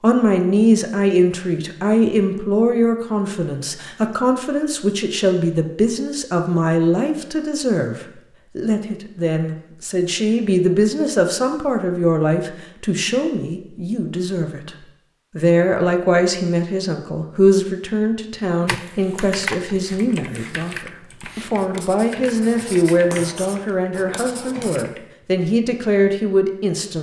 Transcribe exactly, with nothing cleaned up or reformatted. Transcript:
On my knees I entreat, I implore your confidence, a confidence which it shall be the business of my life to deserve. Let it then, said she, be the business of some part of your life to show me you deserve it. There likewise he met his uncle, who was returned to town in quest of his new married daughter. Informed by his nephew where his daughter and her husband were, then he declared he would instantly